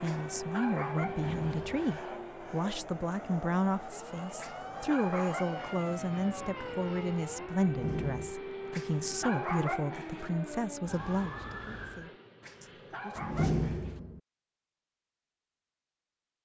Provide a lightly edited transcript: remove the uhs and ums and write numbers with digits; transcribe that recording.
Alice Maynard went behind a tree, washed the black and brown off his face, threw away his old clothes, and then stepped forward in his splendid dress, looking so beautiful that the princess was obliged to curtsy, which